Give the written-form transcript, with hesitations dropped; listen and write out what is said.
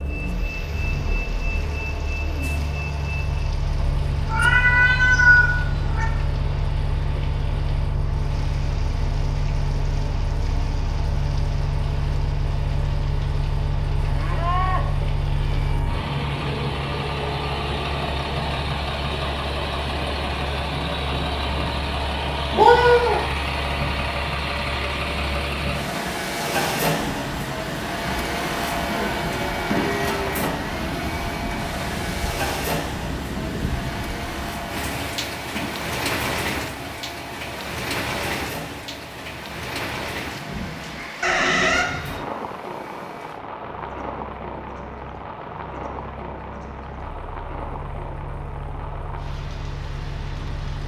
(no speech)